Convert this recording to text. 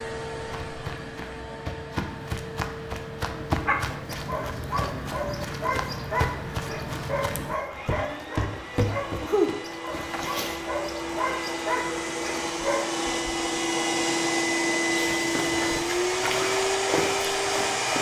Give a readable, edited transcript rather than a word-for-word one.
(no speech)